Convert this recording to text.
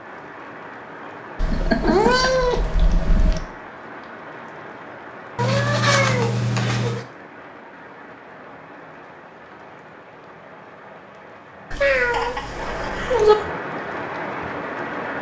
(no speech)